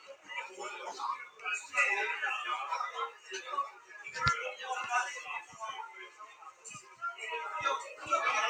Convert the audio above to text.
(no speech)